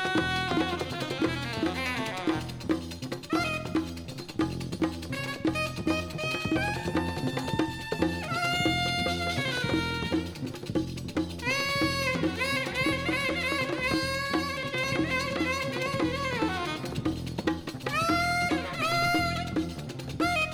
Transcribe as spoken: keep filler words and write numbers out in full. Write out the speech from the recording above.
(no speech)